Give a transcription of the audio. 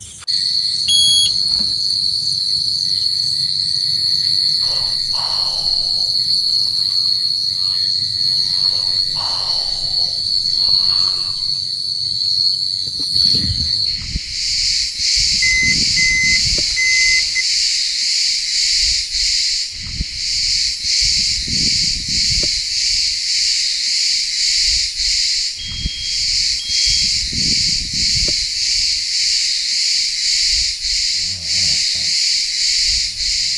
(no speech)